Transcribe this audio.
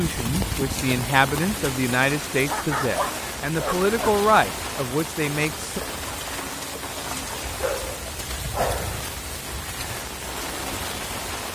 which the inhabitants of the United States possess, and the political rights of which they make